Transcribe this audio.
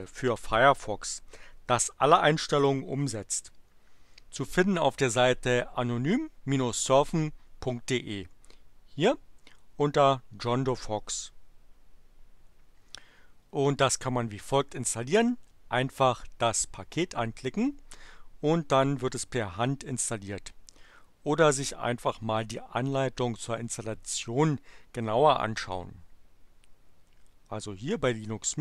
für Firefox, das alle Einstellungen umsetzt. Zu finden auf der Seite anonym-surfen.de. Hier unter John Doe Fox. Und das kann man wie folgt installieren. Einfach das Paket anklicken und dann wird es per Hand installiert. Oder sich einfach mal die Anleitung zur Installation genauer anschauen. Also hier bei Linux